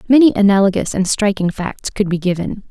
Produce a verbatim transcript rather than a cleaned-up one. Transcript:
Many analogous and striking facts could be given.